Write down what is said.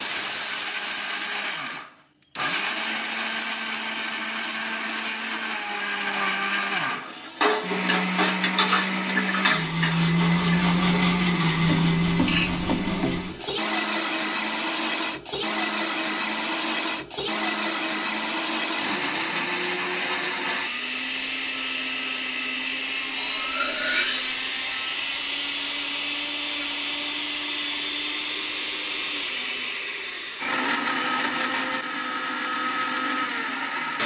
(no speech)